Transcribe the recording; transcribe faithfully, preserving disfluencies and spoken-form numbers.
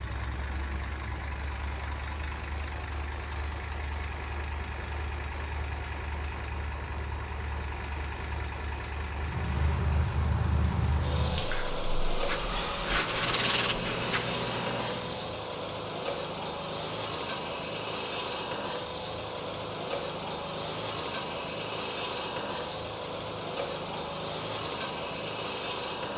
(no speech)